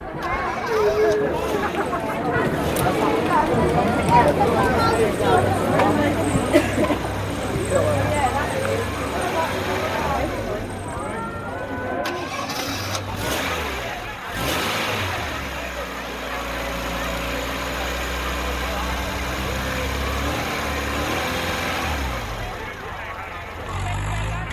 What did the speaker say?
(no speech)